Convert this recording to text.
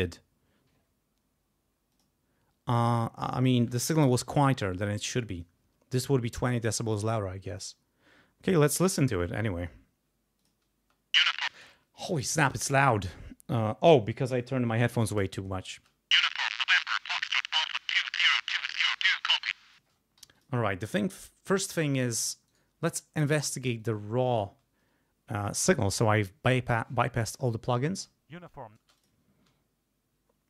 I mean, the signal was quieter than it should be. This would be 20 decibels louder, I guess. Okay, let's listen to it anyway. Holy snap, it's loud. Oh, because I turned my headphones way too much. Alright, the first thing is, let's investigate the raw signal. So I've bypassed all the plugins. Uniform.